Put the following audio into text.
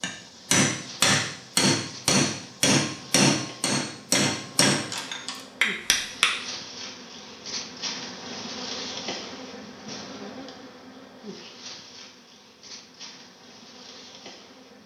(no speech)